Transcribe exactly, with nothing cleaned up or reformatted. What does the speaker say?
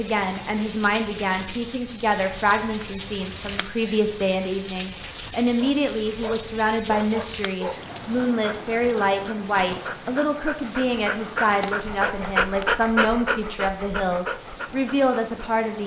again, and his mind began piecing together fragments and scenes from the previous day and evening, and immediately he was surrounded by mystery, moonlit, fairy-like and white, a little crooked being at his side looking up at him like some gnome creature of the hills, revealed as a part of the